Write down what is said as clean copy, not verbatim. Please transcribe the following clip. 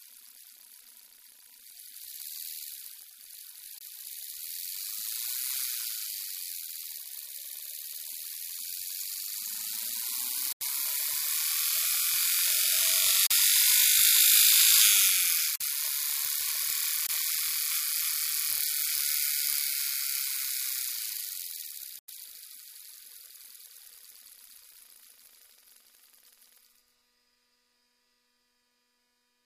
(no speech)